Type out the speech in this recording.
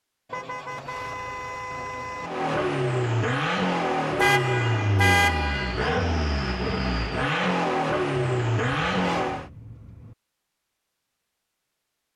(no speech)